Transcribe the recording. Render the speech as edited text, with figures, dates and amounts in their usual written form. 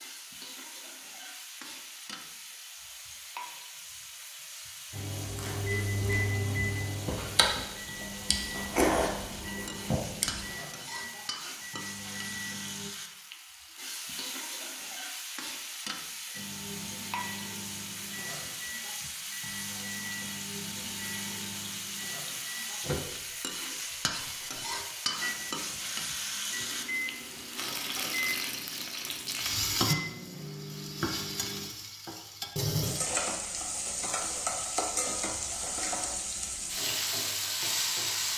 (no speech)